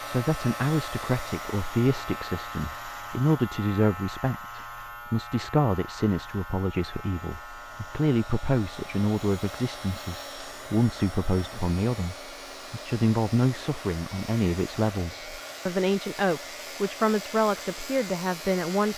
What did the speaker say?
So that an aristocratic or theistic system, in order to deserve respect, must discard its sinister apologies for evil, and clearly propose such an order of existences, one superposed upon the other, which should involve no suffering on any of its levels. Of an ancient oak, which from its relics appeared to have been at one